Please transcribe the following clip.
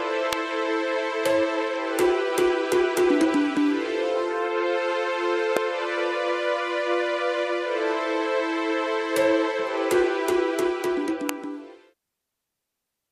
(no speech)